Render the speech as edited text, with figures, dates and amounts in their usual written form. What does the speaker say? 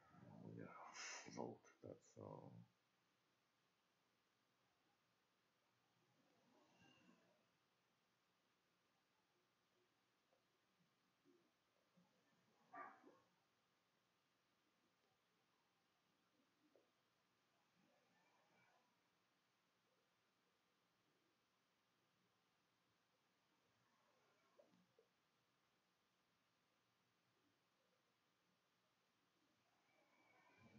Yeah, vote that song.